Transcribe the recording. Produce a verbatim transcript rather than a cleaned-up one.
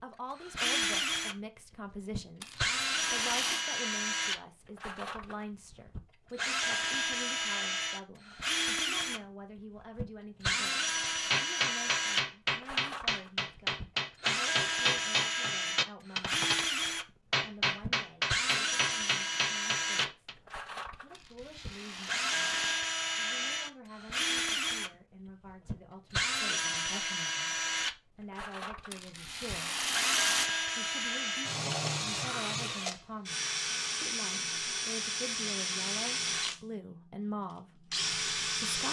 Of all these old books of mixed compositions, the largest that remains to us is the Book of Leinster, which is kept in Trinity College, Dublin. I do not know whether he will ever do anything with it. He is a nice man, and I knew somewhere he would go. I hope to see it and to learn outnumbered. And of one day, he was in what a foolish illusion. We no longer have anything to fear in regard to the ultimate state of impressionism. And as our victory is assured, we should live deeply and settle everything in common. At night, there is a good deal of yellow, blue, and mauve. The sky